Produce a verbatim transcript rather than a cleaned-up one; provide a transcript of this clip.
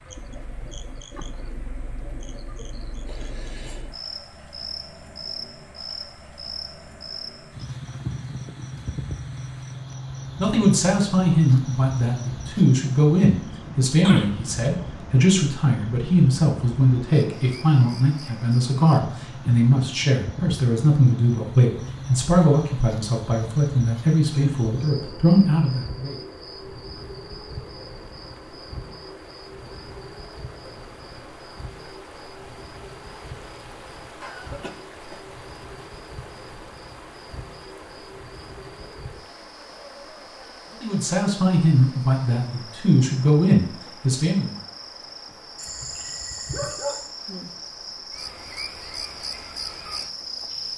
Nothing would satisfy him but that the two should go in. His family, he said, had just retired, but he himself was going to take a final nightcap and a cigar, and they must share. First, there was nothing to do but wait, and Spargo occupied himself by reflecting that every spadeful of earth thrown out of that way It would satisfy him but that the two should go in. His family.